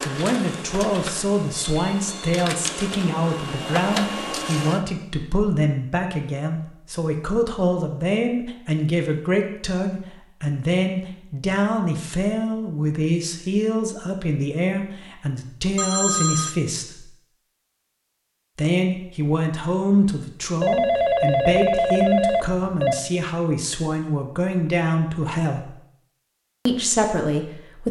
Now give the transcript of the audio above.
When the troll saw the swine's tail sticking out of the ground, he wanted to pull them back again, so he caught hold of them and gave a great tug, and then down he fell with his heels up in the air and the tails in his fist. Then he went home to the troll and begged him to come and see how his swine were going down to hell. Each separately,